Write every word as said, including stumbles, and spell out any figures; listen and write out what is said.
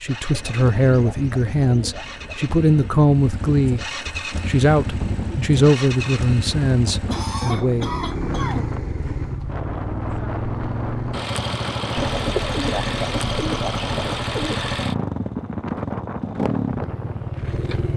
She twisted her hair with eager hands. She put in the comb with glee. She's out, and she's over the glittering sands and away.